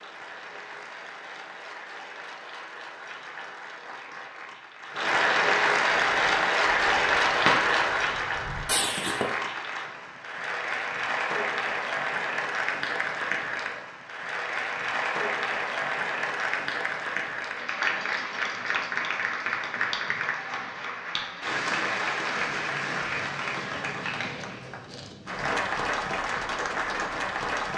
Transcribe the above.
(no speech)